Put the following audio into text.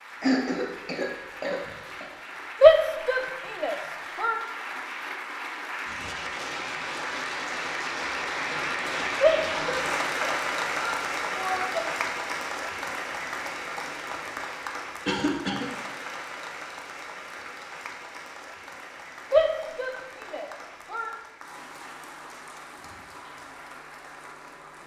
(no speech)